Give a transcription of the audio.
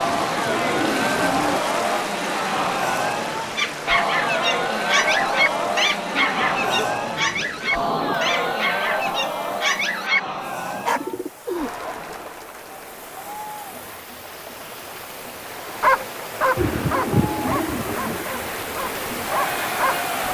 (no speech)